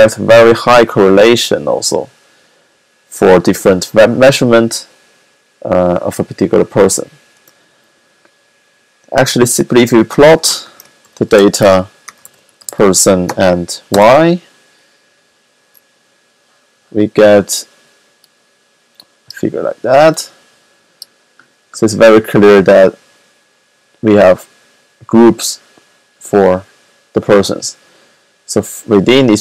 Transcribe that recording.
has very high correlation also for different measurement of a particular person. Actually, simply if you plot the data person and Y, we get a figure like that. So it's very clear that we have groups for the persons. So within each